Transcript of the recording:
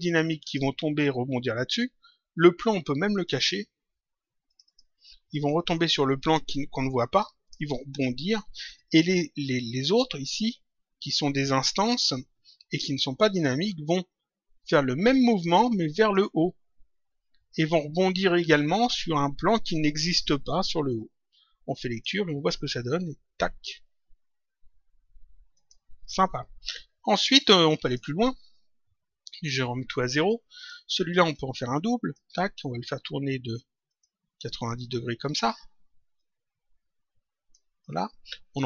dynamiques qui vont tomber et rebondir là-dessus. Le plan, on peut même le cacher. Ils vont retomber sur le plan qu'on ne voit pas. Ils vont rebondir. Et les autres, ici, qui sont des instances et qui ne sont pas dynamiques, vont faire le même mouvement, mais vers le haut. Et vont rebondir également sur un plan qui n'existe pas sur le haut. On fait lecture et on voit ce que ça donne. Et tac. Sympa. Ensuite, on peut aller plus loin. Je remets tout à 0. Celui-là, on peut en faire un double. Tac, on va le faire tourner de 90 degrés comme ça. Voilà. On